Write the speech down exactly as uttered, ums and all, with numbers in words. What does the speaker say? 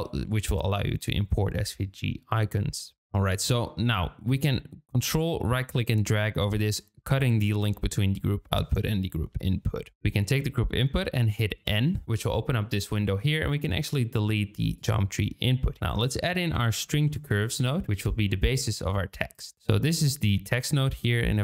which will allow you to import S V G icons. All right, so now we can control right click and drag over this, cutting the link between the group output and the group input. We can take the group input and hit N, which will open up this window here, and we can actually delete the geometry input. Now let's add in our string to curves node, which will be the basis of our text. So this is the text node here, and